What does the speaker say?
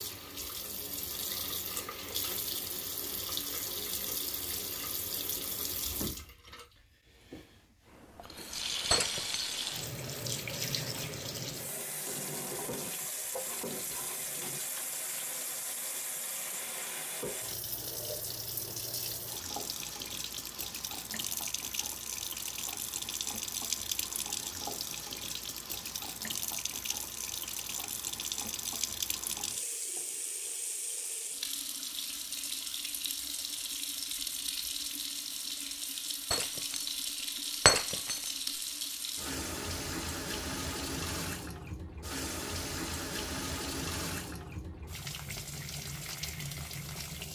(no speech)